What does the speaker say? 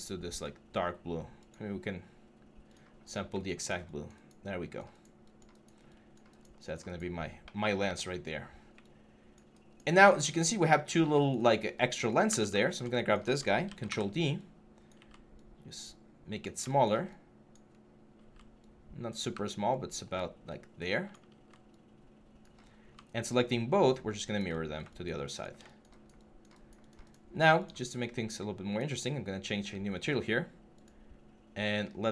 Let's do this like dark blue. Maybe we can sample the exact blue. There we go. So that's gonna be my lens right there. And now, as you can see, we have two little like extra lenses there. So I'm gonna grab this guy, Control D. Just make it smaller. Not super small, but it's about like there. And selecting both, we're just gonna mirror them to the other side. Now, just to make things a little bit more interesting, I'm gonna change a new material here. And let's